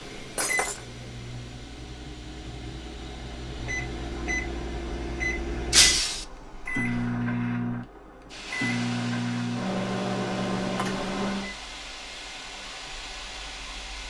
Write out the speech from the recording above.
(no speech)